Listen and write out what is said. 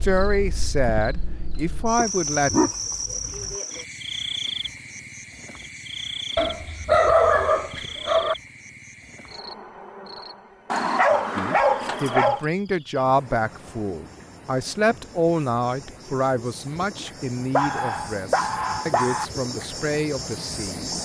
very sad. If I would let... he would bring the jar back full. I slept all night, for I was much in need of rest. Goods from the spray of the sea.